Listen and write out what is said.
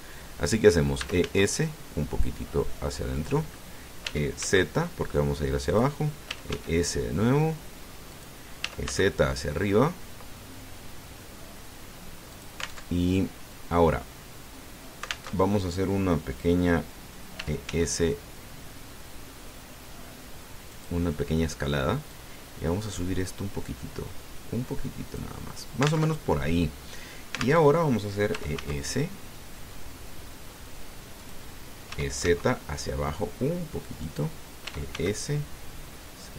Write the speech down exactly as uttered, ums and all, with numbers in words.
Así que hacemos E S un poquitito hacia adentro, E Z porque vamos a ir hacia abajo, E S de nuevo, E Z hacia arriba. Y ahora vamos a hacer una pequeña E S, una pequeña escalada, y vamos a subir esto un poquitito, un poquitito nada más, más o menos por ahí. Y ahora vamos a hacer E S, E Z hacia abajo un poquitito, E S